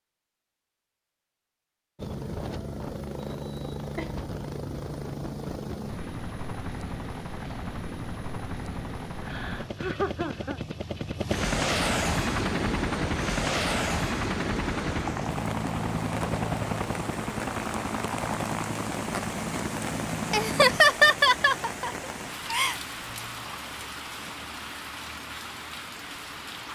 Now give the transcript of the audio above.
(no speech)